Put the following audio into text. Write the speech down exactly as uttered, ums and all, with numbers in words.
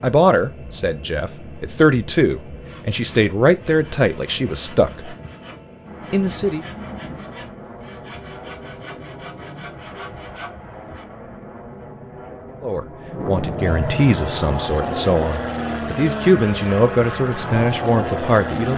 "I bought her," said Jeff, "at thirty-two, and she stayed right there tight like she was stuck." In the city. Lower. Wanted guarantees of some sort and so on. But these Cubans, you know, have got a sort of Spanish warmth of heart that you don't